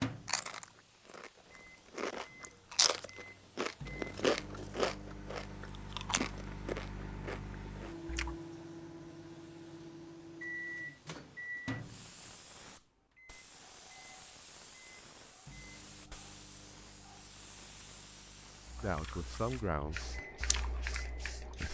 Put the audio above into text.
Now with some grounds,